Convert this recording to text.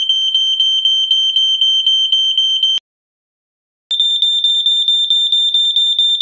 (no speech)